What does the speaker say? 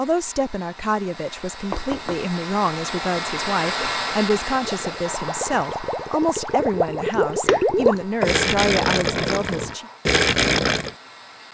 Although Stepan Arkadyevitch was completely in the wrong as regards his wife, and was conscious of this himself, almost everyone in the house, even the nurse, Darya Alexandrovna's